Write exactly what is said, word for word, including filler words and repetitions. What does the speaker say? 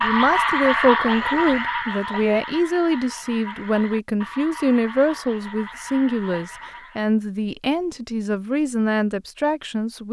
We must therefore conclude that we are easily deceived when we confuse universals with singulars, and the entities of reason and abstractions